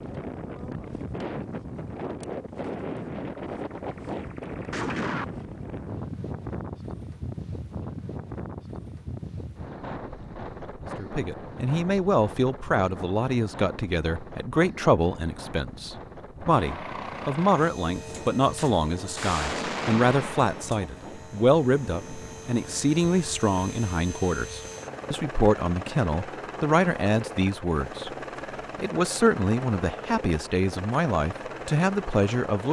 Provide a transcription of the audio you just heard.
Mr. Piggott, and he may well feel proud of the lot he has got together at great trouble and expense. Body, of moderate length, but not so long as a Skye's, and rather flat-sided, well ribbed up, and exceedingly strong in hindquarters. This report on the kennel, the writer adds these words: "It was certainly one of the happiest days of my life to have the pleasure of